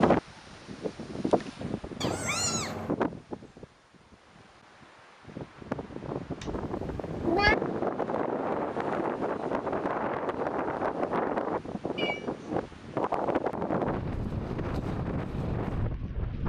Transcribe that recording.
(no speech)